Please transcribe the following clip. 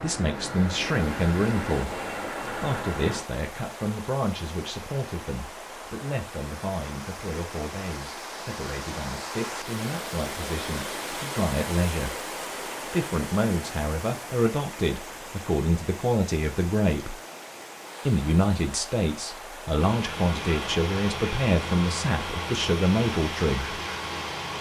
This makes them shrink and wrinkle. After this they are cut from the branches which supported them, but left on the vine for 3 or 4 days, separated on the sticks in an upright position to dry at leisure. Different modes, however, are adopted according to the quality of the grape. In the United States, a large quantity of sugar is prepared from the sap of the sugar maple tree.